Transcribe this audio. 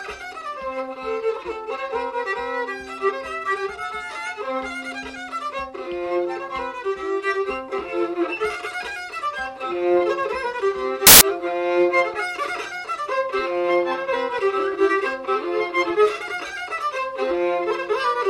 (no speech)